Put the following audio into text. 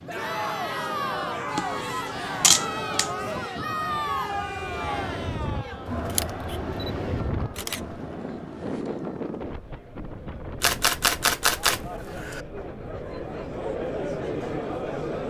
(no speech)